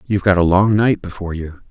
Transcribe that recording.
You've got a long night before you.